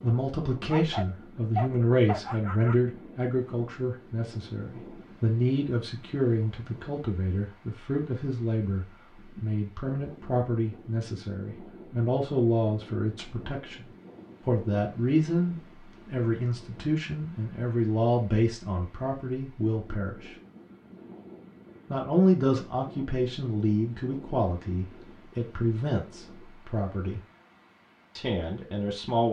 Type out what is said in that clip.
The multiplication of the human race had rendered agriculture necessary. The need of securing to the cultivator the fruit of his labor made permanent property necessary, and also laws for its protection. For that reason, every institution and every law based on property will perish. Not only does occupation lead to equality, it prevents property. And in a small